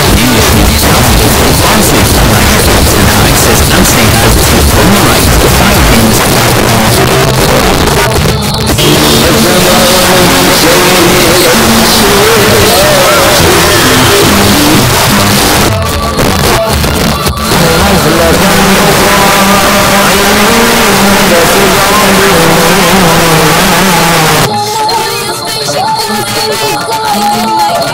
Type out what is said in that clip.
(no speech)